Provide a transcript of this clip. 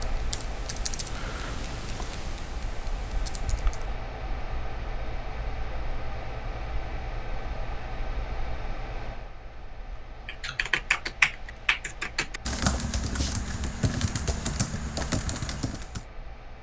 (no speech)